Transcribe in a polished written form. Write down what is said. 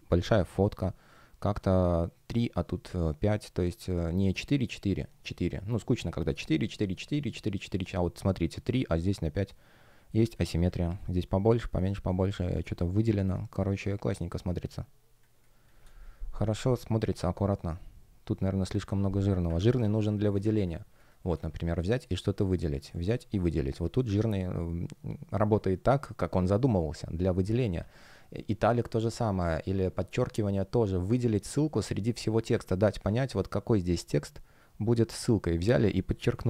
большая фотка, как-то 3, а тут 5, то есть не 4, 4, 4. Ну, скучно, когда 4, 4, 4, 4, 4, а вот смотрите, 3, а здесь на 5 есть асимметрия. Здесь побольше, поменьше, побольше, что-то выделено. Короче, классненько смотрится. Хорошо смотрится, аккуратно. Тут, наверное, слишком много жирного. Жирный нужен для выделения. Вот, например, взять и что-то выделить. Взять и выделить. Вот тут жирный работает так, как он задумывался, для выделения. Италик то же самое, или подчеркивание тоже. Выделить ссылку среди всего текста, дать понять, вот какой здесь текст будет ссылкой. Взяли и подчеркнули.